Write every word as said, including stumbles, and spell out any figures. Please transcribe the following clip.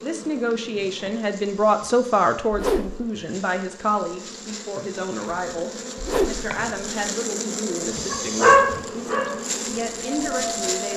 This negotiation had been brought so far towards conclusion by his colleague before his own arrival, Mister Adams had little to do in assisting them. Yet indirectly they